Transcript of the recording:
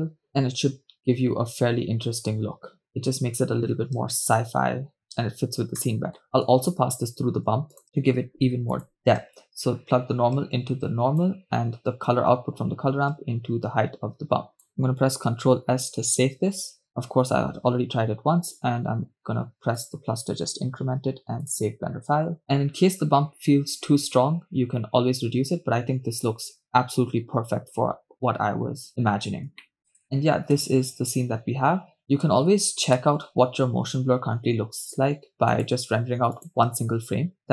and it should give you a fairly interesting look. It just makes it a little bit more sci-fi and it fits with the scene better. I'll also pass this through the bump to give it even more depth. So plug the normal into the normal and the color output from the color ramp into the height of the bump. I'm going to press Ctrl S to save this. Of course, I had already tried it once, and I'm going to press the plus to just increment it and save Blender file. And in case the bump feels too strong, you can always reduce it, but I think this looks absolutely perfect for what I was imagining. And yeah, this is the scene that we have. You can always check out what your motion blur currently looks like by just rendering out one single frame.